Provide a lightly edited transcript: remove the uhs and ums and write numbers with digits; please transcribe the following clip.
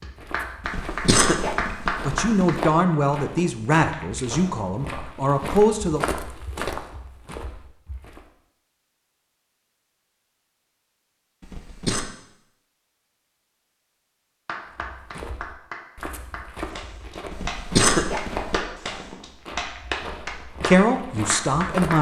But you know darn well that these radicals, as you call them, are opposed to the... Carol, you stop and